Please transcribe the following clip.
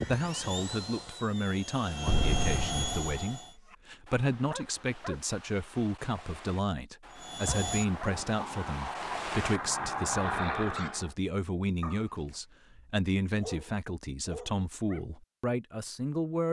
The household had looked for a merry time on the occasion of the wedding, but had not expected such a full cup of delight as had been pressed out for them betwixt the self-importance of the overweening yokels and the inventive faculties of Tom Fool. Write a single word